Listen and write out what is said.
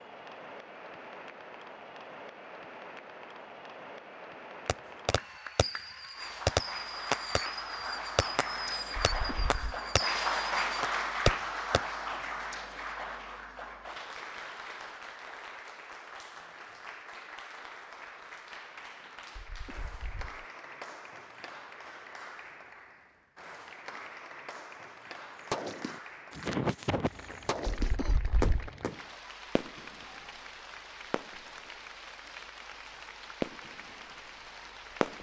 (no speech)